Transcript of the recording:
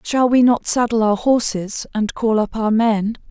Shall we not saddle our horses and call up our men?